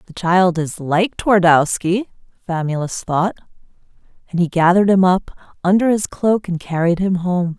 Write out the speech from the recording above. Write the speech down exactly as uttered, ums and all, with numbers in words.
The child is like Twardowski, Famulus thought, and he gathered him up under his cloak and carried him home.